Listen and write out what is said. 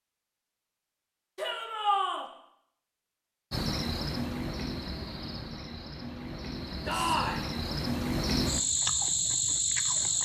(no speech)